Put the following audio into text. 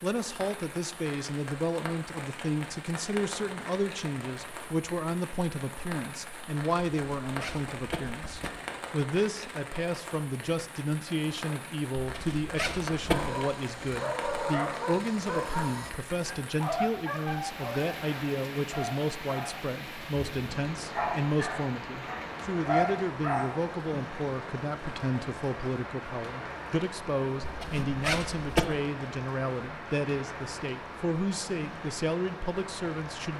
Let us halt at this phase in the development of the thing to consider certain other changes which were on the point of appearance, and why they were on the point of appearance. With this, I pass from the just denunciation of evil to the exposition of what is good. The organs of opinion professed a genteel ignorance of that idea which was most widespread, most intense, and most formative. True, the editor, being revocable and poor, could not pretend to full political power, could expose and denounce and betray the generality, that is, the state, for whose sake the salaried public servants should